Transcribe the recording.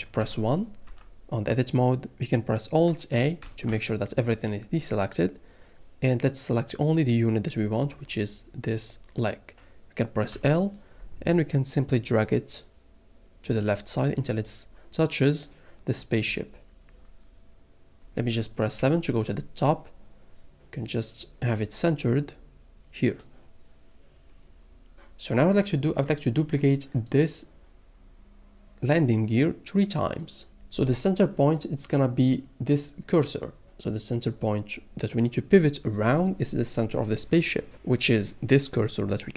to press 1. On the edit mode, we can press Alt-A to make sure that everything is deselected. And let's select only the unit that we want, which is this leg. We can press L and we can simply drag it to the left side until it touches the spaceship. Let me just press 7 to go to the top. You can just have it centered here. So now I'd like to duplicate this landing gear 3 times. So the center point, it's gonna be this cursor. So the center point that we need to pivot around is the center of the spaceship, which is this cursor that we